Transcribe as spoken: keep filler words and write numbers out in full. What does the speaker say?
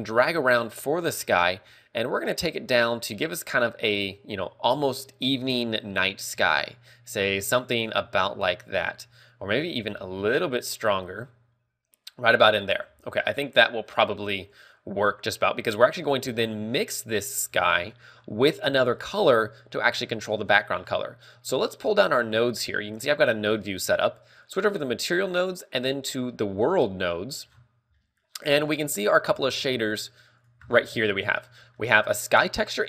drag around for the sky, and we're going to take it down to give us kind of a, you know, almost evening night sky. Say something about like that, or maybe even a little bit stronger, right about in there. Okay, I think that will probably work just about, because we're actually going to then mix this sky with another color to actually control the background color. So let's pull down our nodes here. You can see I've got a node view set up. Switch over to the material nodes and then to the world nodes. And we can see our couple of shaders right here that we have. We have a sky texture